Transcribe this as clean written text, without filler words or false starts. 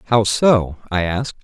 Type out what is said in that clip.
"How so?" I asked.